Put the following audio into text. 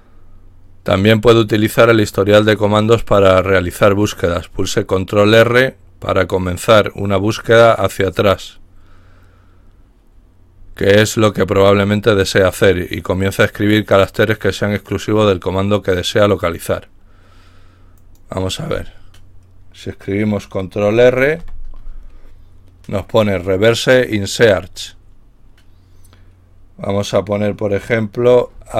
También puede utilizar el historial de comandos para realizar búsquedas. Pulse Control R para comenzar una búsqueda hacia atrás, que es lo que probablemente desea hacer, y comienza a escribir caracteres que sean exclusivos del comando que desea localizar. Vamos a ver. Si escribimos Control R, nos pone Reverse in Search. Vamos a poner, por ejemplo,